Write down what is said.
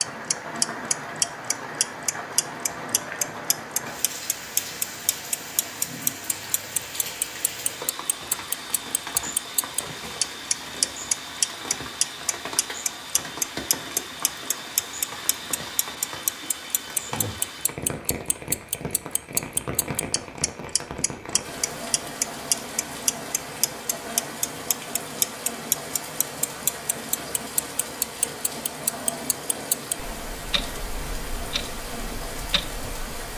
(no speech)